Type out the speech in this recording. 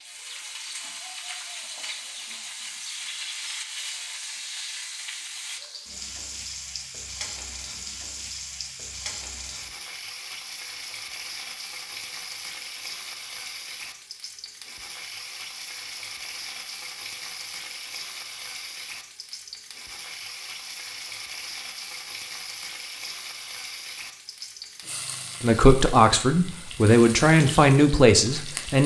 I cooked to Oxford, where they would try and find new places, and